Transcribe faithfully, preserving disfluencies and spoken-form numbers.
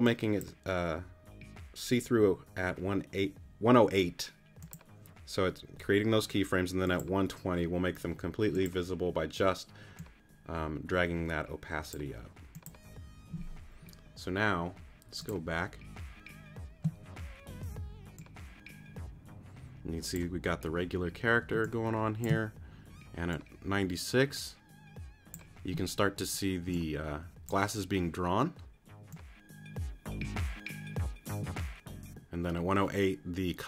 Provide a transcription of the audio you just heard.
making it uh, see-through at one oh eight. So it's creating those keyframes, and then at one twenty we'll make them completely visible by just um, dragging that opacity up. So now let's go back. And you see we got the regular character going on here, and at ninety-six you can start to see the uh, glasses being drawn. And then at one oh eight the